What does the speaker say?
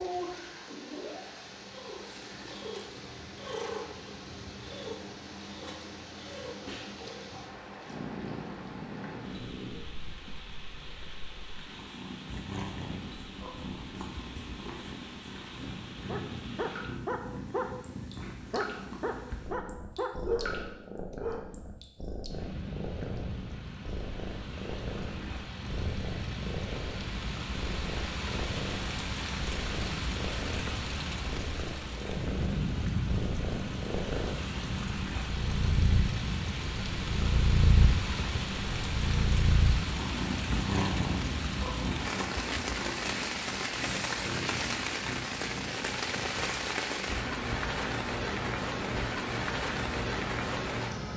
(no speech)